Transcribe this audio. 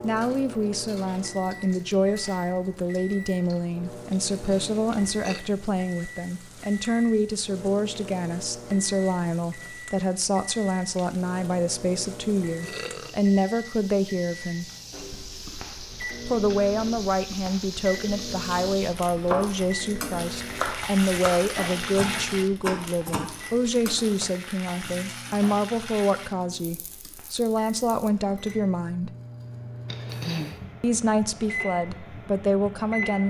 Now leave we Sir Lancelot in the Joyous Isle with the Lady Dame Elaine, and Sir Percival and Sir Ector playing with them, and turn we to Sir Bors de Ganis and Sir Lionel, that had sought Sir Lancelot nigh by the space of 2 years, and never could they hear of him. For the way on the right hand betokeneth the highway of our Lord Jesu Christ, and the way of a good, true, good living. O Jesu, said King Arthur, I marvel for what cause ye. Sir Lancelot went out of your mind. These knights be fled, but they will come again